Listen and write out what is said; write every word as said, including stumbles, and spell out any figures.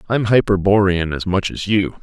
I'm Hyperborean as much as you.